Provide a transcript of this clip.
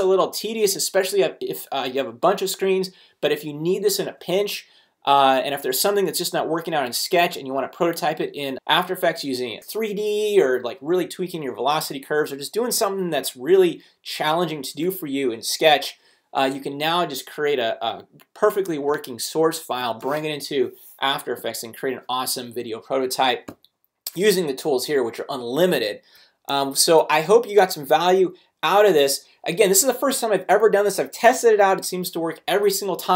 a little tedious, especially if you have a bunch of screens, but if you need this in a pinch, and if there's something that's just not working out in Sketch and you want to prototype it in After Effects using 3D or like really tweaking your velocity curves or just doing something that's really challenging to do for you in Sketch, you can now just create a perfectly working source file, bring it into After Effects, and create an awesome video prototype using the tools here, which are unlimited. So I hope you got some value out of this. Again, this is the first time I've ever done this. I've tested it out. It seems to work every single time.